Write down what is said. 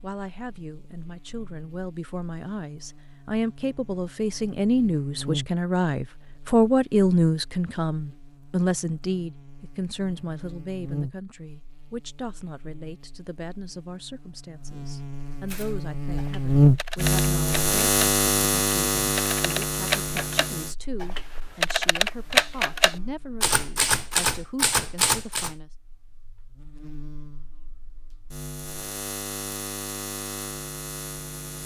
While I have you and my children well before my eyes, I am capable of facing any news which can arrive. For what ill news can come, unless indeed it concerns my little babe in the country, which doth not relate to the badness of our circumstances? And those, I thank heaven, we have knowledge of, and which have kept chickens too, and she and her papa could never agree as to whose chickens were the finest.